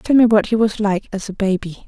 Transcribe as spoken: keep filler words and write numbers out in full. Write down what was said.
Tell me what he was like as a baby.